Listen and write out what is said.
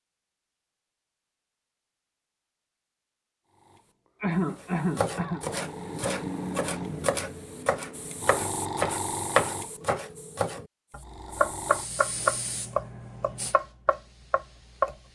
(no speech)